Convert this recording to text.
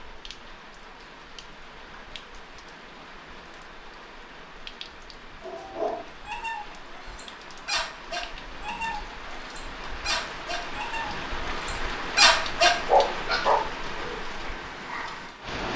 (no speech)